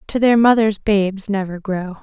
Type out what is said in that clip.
to their mother's babes never grow.